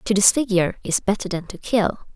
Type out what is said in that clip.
To disfigure is better than to kill.